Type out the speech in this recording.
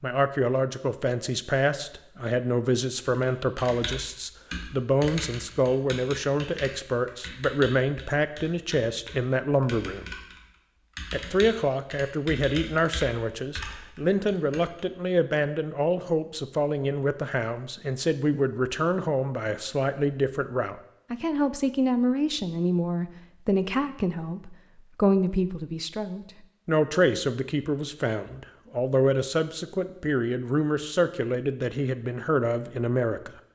My archaeological fancies passed. I had no visits from anthropologists. The bones and skull were never shown to experts, but remained packed in a chest in that lumber room. At 3 o'clock, after we had eaten our sandwiches, Linton reluctantly abandoned all hopes of falling in with the hounds and said we would return home by a slightly different route. I can't help seeking admiration any more than a cat can help going to people to be stroked. No trace of the keeper was found, although at a subsequent period rumors circulated that he had been heard of in America.